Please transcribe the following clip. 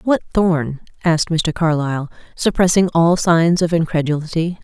"What thorn?" asked Mr. Carlyle, suppressing all signs of incredulity.